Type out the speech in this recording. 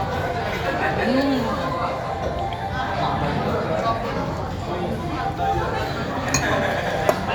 (no speech)